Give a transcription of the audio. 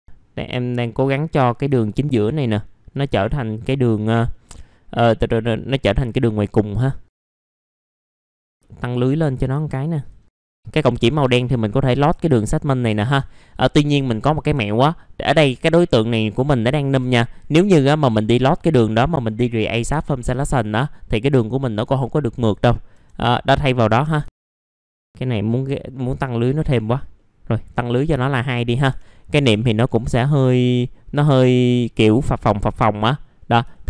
Đây, em đang cố gắng cho cái đường chính giữa này nè nó trở thành cái đường nó trở thành cái đường ngoài cùng ha. Tăng lưới lên cho nó một cái nè. Cái cọng chỉ màu đen thì mình có thể lót cái đường segment này nè ha. Tuy nhiên mình có một cái mẹo á. Ở đây cái đối tượng này của mình nó đang num nha. Nếu như mà mình đi lót cái đường đó mà mình đi re-ASAP form selection đó thì cái đường của mình nó còn không có được mượt đâu. Đó, thay vào đó ha. Cái này muốn tăng lưới nó thêm quá. Rồi tăng lưới cho nó là 2 đi ha. Cái niệm thì nó cũng sẽ hơi kiểu phập phồng á. Đó,